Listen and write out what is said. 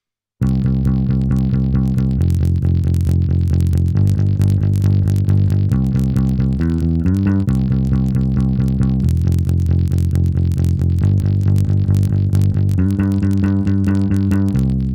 (no speech)